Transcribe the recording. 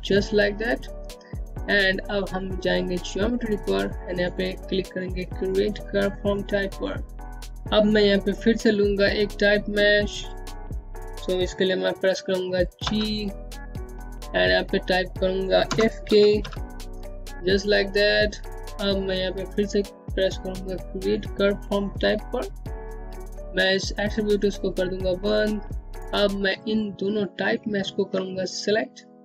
Just like that. And अब हम जाएंगे ज्योमेट्री पर एंड यहाँ पे क्लिक करेंगे क्रिएट कर्व फ्रॉम टाइप पर। अब मैं यहाँ पे फिर से लूँगा एक टाइप मैश, सो इसके लिए मैं प्रेस करूँगा G एंड यहाँ पे टाइप करूँगा FK जस्ट लाइक दैट। अब मैं यहाँ पे फिर से प्रेस करूँगा क्रिएट कर्व फ्रॉम टाइप पर। मैं इस एट्रीब्यूट को कर दूंगा 1। अब मैं इन दोनों टाइप मैश को करूँगा सिलेक्ट